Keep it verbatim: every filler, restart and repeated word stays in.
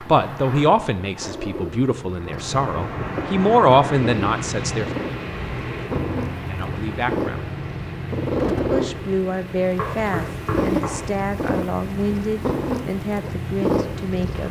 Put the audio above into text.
But though he often makes his people beautiful in their sorrow, he more often than not sets their an ugly background. The bush blue are very fast, and the stag are long-winded and have the grit to make a